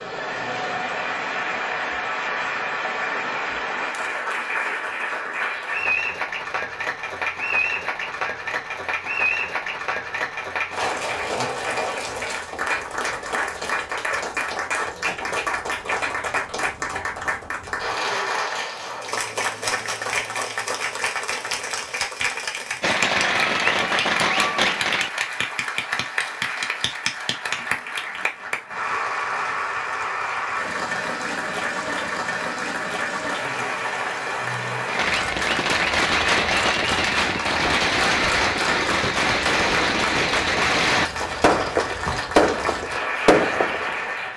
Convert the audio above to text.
(no speech)